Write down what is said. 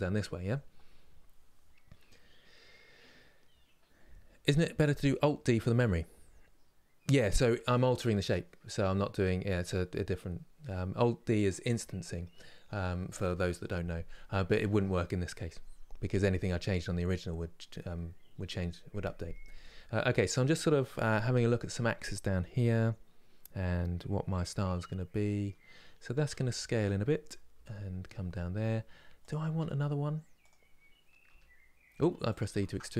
down this way, yeah? Isn't it better to do Alt-D for the memory? Yeah, so I'm altering the shape. So I'm not doing, yeah, it's a different, Alt-D is instancing, for those that don't know. But it wouldn't work in this case, because anything I changed on the original would update. Okay, so I'm just sort of having a look at some axes down here and what my style is going to be. So that's going to scale in a bit and come down there. Do I want another one? Oh, I pressed E to X2.